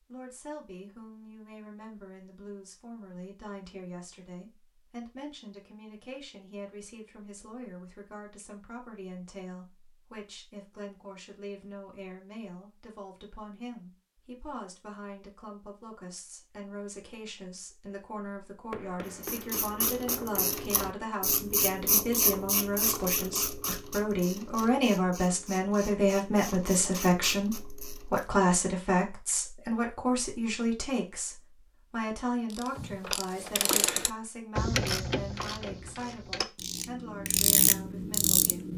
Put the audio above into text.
Lord Selby, whom you may remember in the Blues formerly, dined here yesterday, and mentioned a communication he had received from his lawyer with regard to some property entail, which, if Glencore should leave no heir male, devolved upon him. He paused behind a clump of locusts and rose acacias in the corner of the courtyard as a figure bonneted and gloved came out of the house and began to be busy among the rose bushes. Brodie, or any of our best men, whether they have met with this affection, what class it affects, and what course it usually takes. My Italian doctor implies that it is the passing malady of men highly excitable and largely endowed with mental gift.